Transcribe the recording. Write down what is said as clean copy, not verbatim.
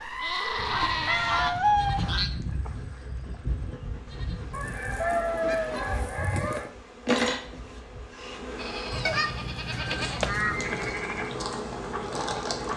(no speech)